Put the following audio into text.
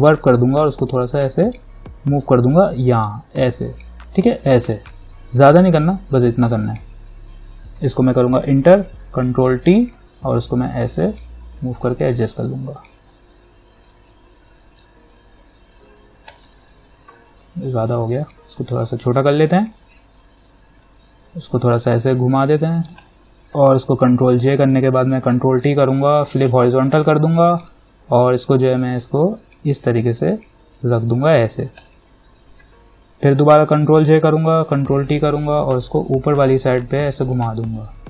Verb कर दूंगा और उसको थोड़ा सा ऐसे मूव कर दूंगा यहाँ ऐसे, ठीक है, ऐसे, ज़्यादा नहीं करना, बस इतना करना है। इसको मैं करूँगा इंटर, कंट्रोल T और उसको मैं ऐसे मूव करके एडजस्ट कर लूँगा। ज़्यादा हो गया, इसको थोड़ा सा छोटा कर लेते हैं, इसको थोड़ा सा ऐसे घुमा देते हैं और इसको कंट्रोल J करने के बाद मैं कंट्रोल T करूँगा, फ्लिप हॉरिजॉन्टल कर दूँगा और इसको जो है मैं इसको इस तरीके से रख दूँगा ऐसे। फिर दोबारा कंट्रोल J करूँगा, कंट्रोल T करूँगा और उसको ऊपर वाली साइड पे ऐसे घुमा दूँगा।